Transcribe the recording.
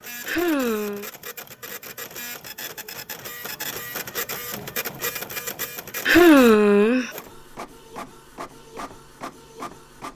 (no speech)